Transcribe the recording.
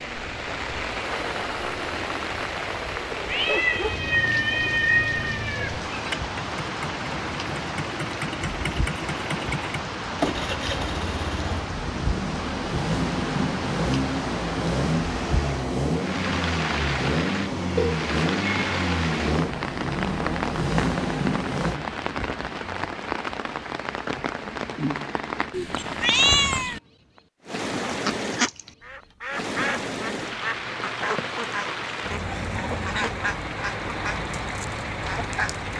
(no speech)